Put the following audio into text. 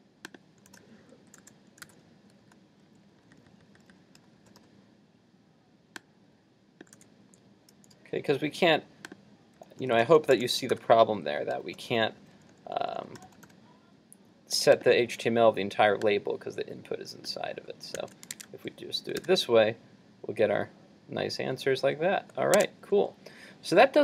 Okay, because we can't, I hope that you see the problem there, that we can't set the HTML of the entire label because the input is inside of it. So if we just do it this way, we'll get our nice answers like that. All right, cool. So that does